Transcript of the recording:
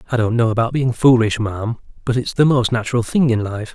I don't know about being foolish, Mom, but it's the most natural thing in life.